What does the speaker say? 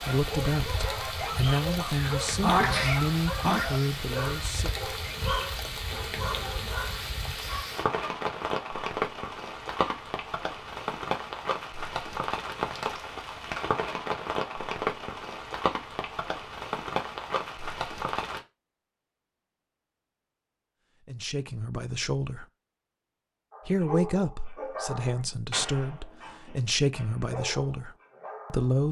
I looked about, and now the thing was sinking, and many hurried below sick. And shaking her by the shoulder. "Here, wake up," said Hansen, disturbed, and shaking her by the shoulder. The low